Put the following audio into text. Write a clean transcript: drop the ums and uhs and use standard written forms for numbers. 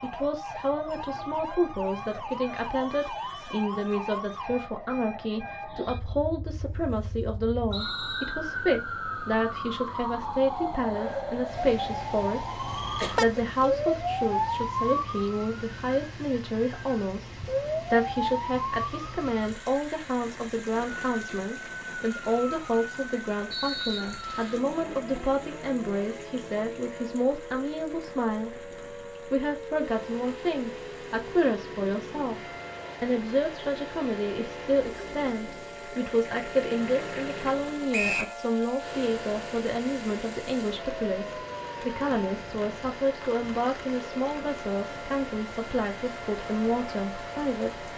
It was, however, to small purpose that Keating attempted, in the midst of that fearful anarchy, to uphold the supremacy of the law. It was fit that he should have a stately palace and a spacious forest, that the household troops should salute him with the highest military honours, that he should have at his command all the hands of the Grand Huntsman, and all the hawks of the Grand Falconer. At the moment of the parting embrace he said, with his most amiable smile, "We have forgotten one thing, a cuirass for yourself." An absurd tragicomedy is still extant, which was acted in this and the following year at some large theatre for the amusement of the English populace. The colonists were suffered to embark in small vessels scantily supplied with food and water. Private